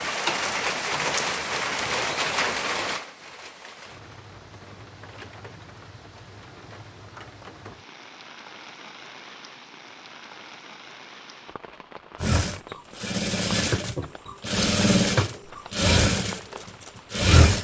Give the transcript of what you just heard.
(no speech)